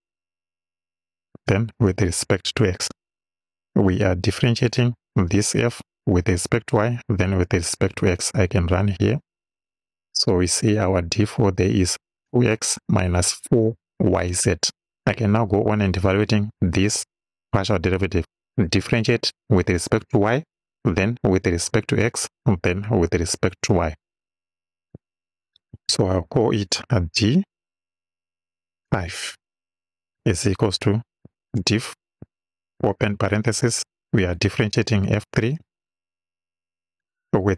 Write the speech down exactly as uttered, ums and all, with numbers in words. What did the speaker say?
Then with respect to x, we are differentiating this f with respect to y, then with respect to x. I can run here. So we see our d four there is two x minus four y z. I can now go on and evaluating this partial derivative. Differentiate with respect to y, then with respect to x, and then with respect to y. So I'll call it a d five is equals to diff, open parenthesis, we are differentiating f three with